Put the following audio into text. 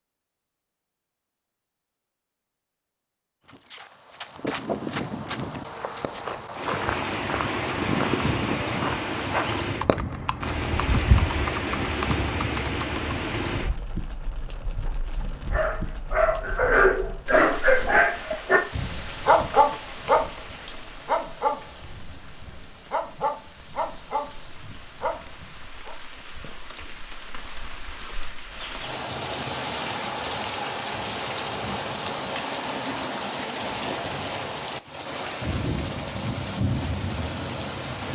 (no speech)